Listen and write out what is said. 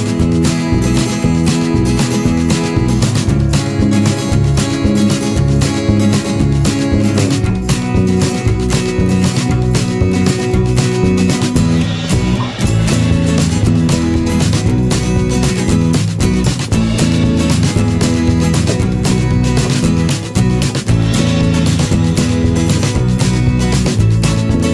(no speech)